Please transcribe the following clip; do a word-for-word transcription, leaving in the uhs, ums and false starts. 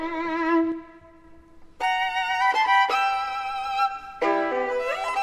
(no speech)